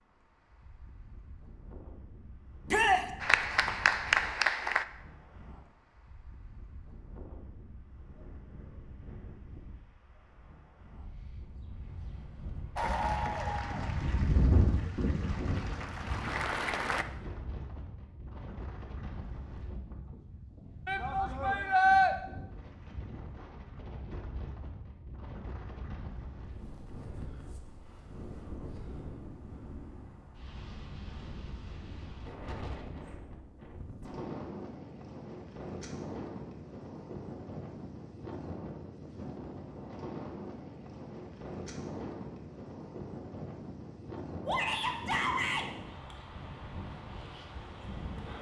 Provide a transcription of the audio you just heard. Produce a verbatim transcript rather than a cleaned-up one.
(no speech)